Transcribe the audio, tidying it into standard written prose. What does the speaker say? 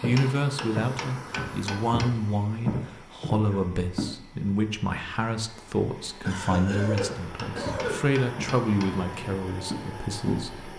The universe without her is one wide, hollow abyss in which my harassed thoughts can find no resting place. Afraid I trouble you with my carols, epistles,